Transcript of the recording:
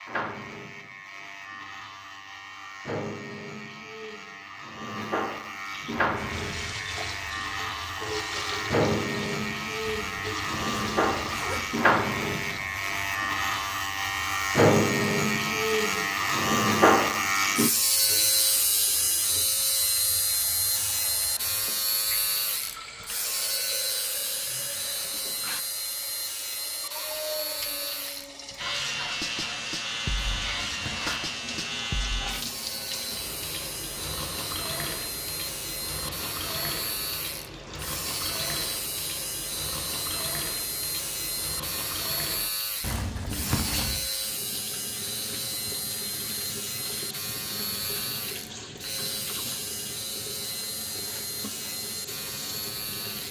(no speech)